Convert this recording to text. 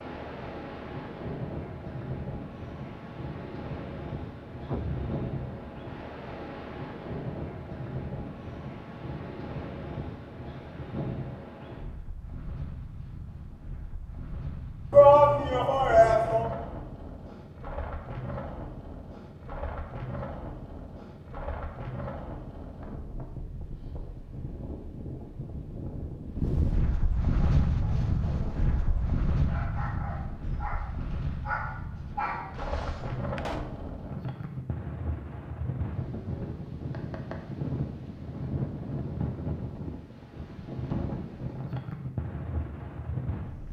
(no speech)